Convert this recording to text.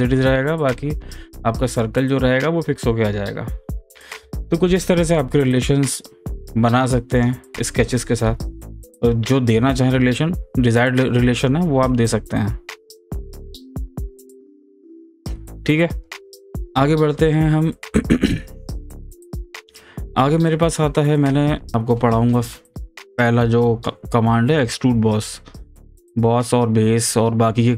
रहेगा, बाकी आपका सर्कल जो रहेगा वो फिक्स होके आ जाएगा। तो कुछ इस तरह से आपके रिलेशंस बना सकते हैं स्केचेस के साथ। तो जो देना चाहें रिलेशन, डिजायर्ड रिलेशन है वो आप दे सकते हैं। ठीक है, आगे बढ़ते हैं हम। आगे मेरे पास आता है, मैंने आपको पढ़ाऊंगा पहला जो कमांड है एक्सट्रूड बॉस और बेस और बाकी के